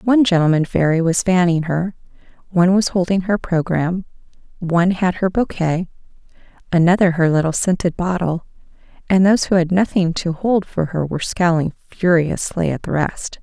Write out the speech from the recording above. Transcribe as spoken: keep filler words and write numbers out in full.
One gentleman fairy was fanning her, one was holding her program, one had her bouquet, another her little scented bottle, and those who had nothing to hold for her were scowling furiously at the rest.